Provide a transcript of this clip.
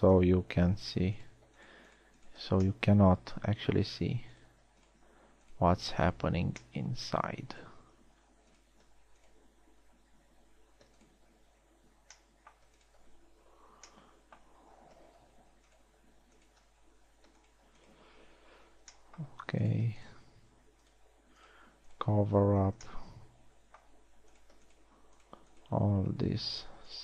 So you can see. So you cannot actually see what's happening inside. Okay. Cover up all this